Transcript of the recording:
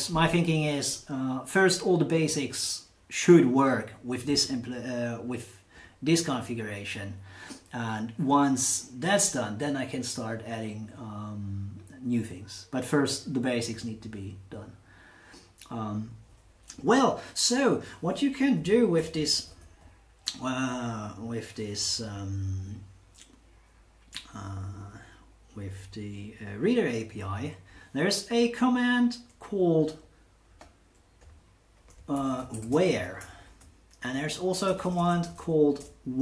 My thinking is, first, all the basics should work with this configuration, and once that's done, then I can start adding new things. But first, the basics need to be done. Well, so what you can do with this with the Reader API, there's a command called where, and there's also a command called